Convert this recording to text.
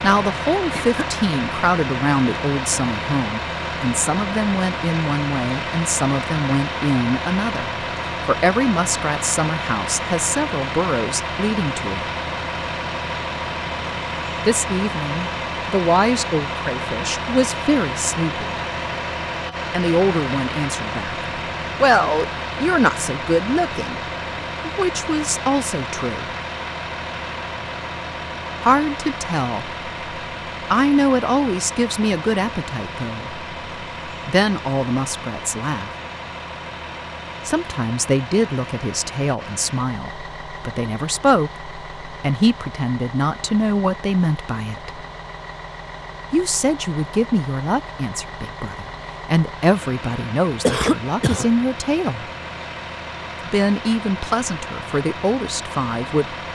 Now the whole 15 crowded around the old summer home, and some of them went in one way and some of them went in another. For every muskrat summer house has several burrows leading to it. This evening, the wise old crayfish was very sleepy, and the older one answered back, "Well, you're not so good looking," which was also true. Hard to tell. I know it always gives me a good appetite, though. Then all the muskrats laughed. Sometimes they did look at his tail and smile, but they never spoke, and he pretended not to know what they meant by it. "You said you would give me your luck," answered Big Brother, "and everybody knows that your luck is in your tail." Then, even pleasanter, for the oldest 5 would